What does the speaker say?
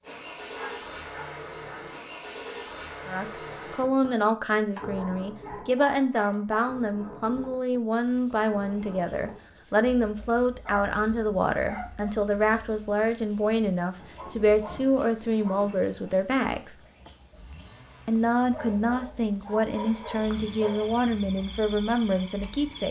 Iraq, Qulum and all kinds of greenery, Gibba and Thumb bound them clumsily one by one together, letting them float out onto the water, until the raft was large and buoyant enough to bear 2 or 3 Mulgars with their bags. And Nod could not think what in his turn to give the Water midden for remembrance and a keepsake.